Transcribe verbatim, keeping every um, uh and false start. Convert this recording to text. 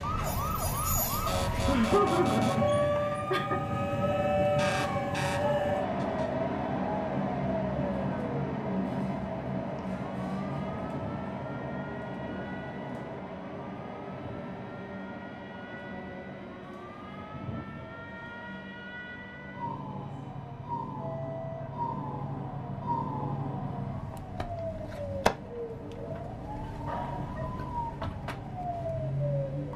(no speech)